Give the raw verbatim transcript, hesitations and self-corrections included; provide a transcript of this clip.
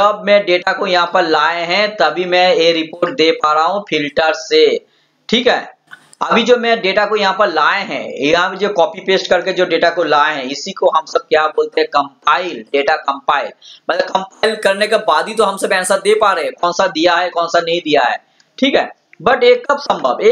जब मैं डेटा को यहाँ पर लाए हैं तभी मैं ये रिपोर्ट दे पा रहा हूँ फिल्टर से। ठीक है, अभी जो मैं डेटा को यहाँ पर लाए हैं, यहाँ जो कॉपी पेस्ट करके जो डेटा को लाए हैं, इसी को हम सब क्या बोलते हैं, कंपाइल, डेटा कंपाइल। मतलब कंपाइल करने के बाद ही तो हम सब आंसर दे पा रहे हैं, कौन सा दिया है कौन सा नहीं दिया है। ठीक है, बट ये कब संभव,